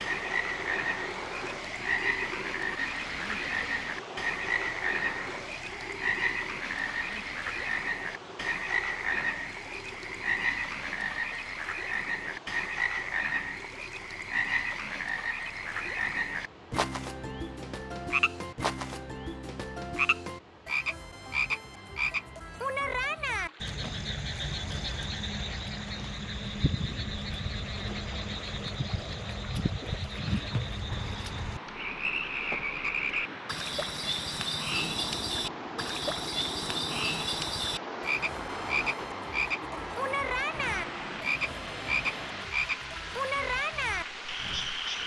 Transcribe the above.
(no speech)